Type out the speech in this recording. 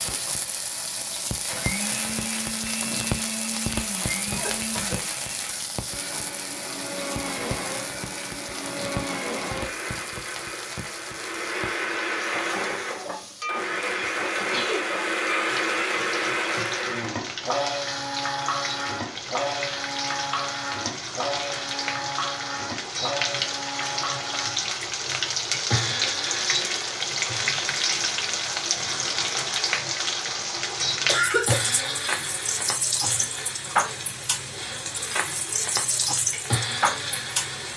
(no speech)